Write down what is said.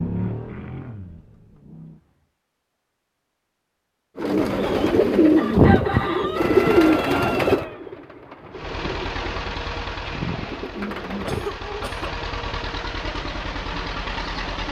(no speech)